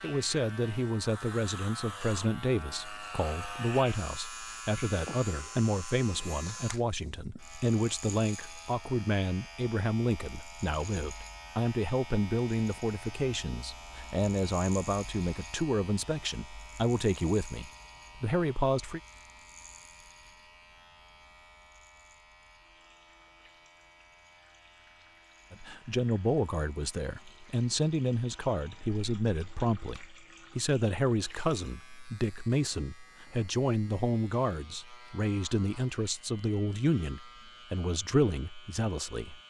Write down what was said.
It was said that he was at the residence of President Davis, called the White House, after that other and more famous one at Washington, in which the lank, awkward man Abraham Lincoln now lived. I am to help in building the fortifications, and as I am about to make a tour of inspection, I will take you with me. But Harry paused for... General Beauregard was there, and sending in his card, he was admitted promptly. He said that Harry's cousin, Dick Mason, had joined the Home Guards, raised in the interests of the old Union, and was drilling zealously.